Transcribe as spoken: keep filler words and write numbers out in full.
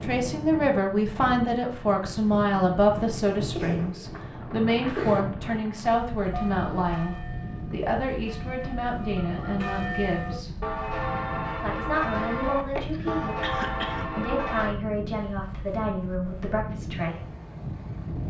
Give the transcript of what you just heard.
Tracing the river, we find that it forks a mile above the Soda Springs, the main fork turning southward to Mount Lyell, the other eastward to Mount Dana and Mount Gibbs. Life is not more miserable than two people. Dave and I hurried Jenny off to the dining room with the breakfast tray.